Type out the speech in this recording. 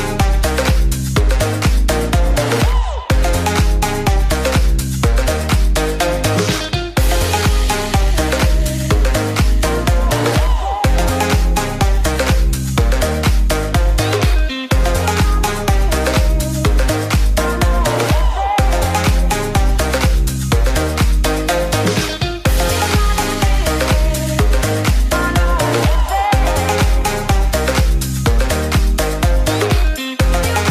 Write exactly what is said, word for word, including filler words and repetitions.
(no speech)